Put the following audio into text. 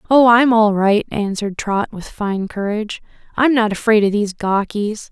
"Oh, I'm all right," answered Trot with fine courage. "I'm not afraid of these gawkies."